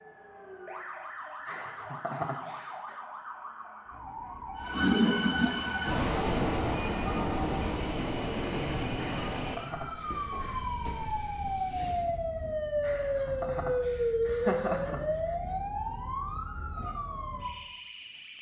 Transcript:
(no speech)